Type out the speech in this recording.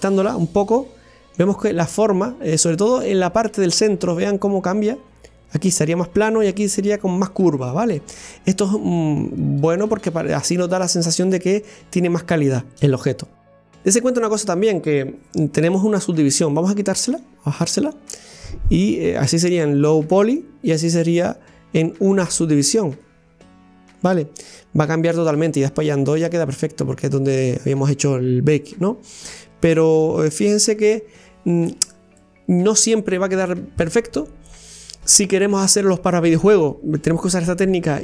ajustándola un poco, vemos que la forma, sobre todo en la parte del centro, vean cómo cambia. Aquí sería más plano y aquí sería con más curva, ¿vale? Esto es bueno porque así nos da la sensación de que tiene más calidad el objeto. Dense cuenta una cosa también, que tenemos una subdivisión. Vamos a quitársela, a bajársela. Y así sería en low poly y así sería en una subdivisión. ¿Vale? Va a cambiar totalmente y después ya en 2 ya queda perfecto porque es donde habíamos hecho el bake, ¿no? Pero fíjense que no siempre va a quedar perfecto. Si queremos hacerlos para videojuegos, tenemos que usar esta técnica